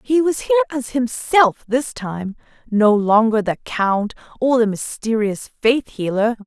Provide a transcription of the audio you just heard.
He was here as himself this time, no longer the Count or the mysterious faith healer